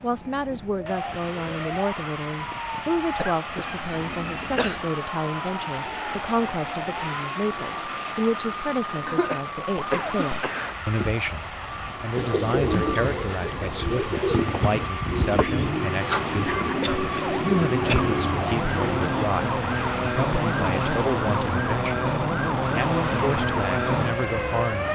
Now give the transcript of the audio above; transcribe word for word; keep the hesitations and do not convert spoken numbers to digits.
Whilst matters were thus going on in the north of Italy, Louis the twelfth was preparing for his second great Italian venture, the conquest of the Kingdom of Naples, in which his predecessor Charles the eighth had failed. Innovation, and their designs are characterized by swiftness, light in conception and execution. You have a genius for keeping what you acquire, accompanied by a total want of invention, and when forced to act, you never go far enough.